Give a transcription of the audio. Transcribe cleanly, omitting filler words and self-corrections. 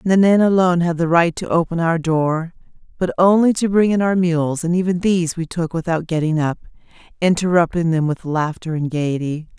Nanine alone had the right to open our door, but only to bring in our mules, and even these we took without getting up, interrupting them with laughter and gaiety.